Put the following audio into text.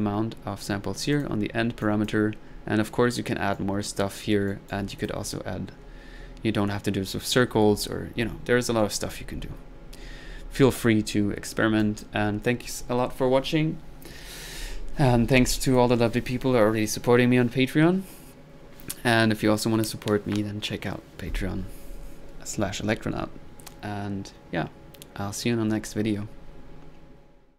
amount of samples here on the end parameter. And of course you can add more stuff here, and you could also add, you don't have to do this with circles, or there's a lot of stuff you can do. Feel free to experiment, and thanks a lot for watching. And thanks to all the lovely people who are already supporting me on Patreon. And if you also want to support me, then check out Patreon/Electronaut. And yeah, I'll see you in the next video.